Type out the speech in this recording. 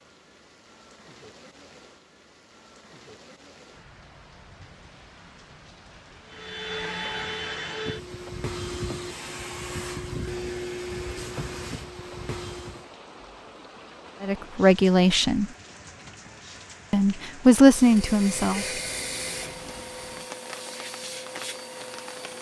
Regulation, and was listening to himself.